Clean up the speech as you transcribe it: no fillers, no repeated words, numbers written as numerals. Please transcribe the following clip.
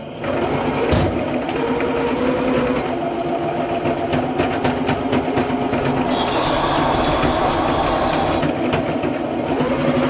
(no speech)